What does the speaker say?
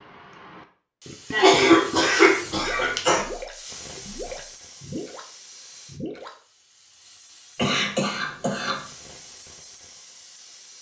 (no speech)